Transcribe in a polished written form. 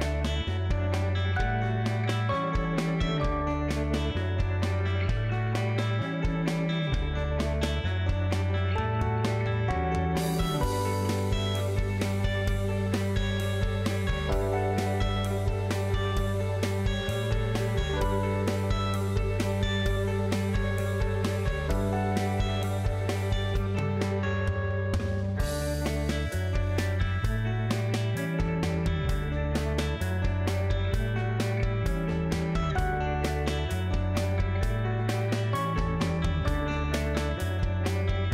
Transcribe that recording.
(no speech)